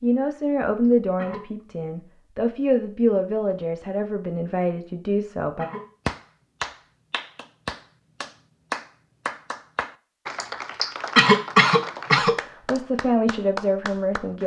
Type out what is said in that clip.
He no sooner opened the door and peeped in, though few of the Beulah villagers had ever been invited to do so, lest the family should observe her mirth and guilt.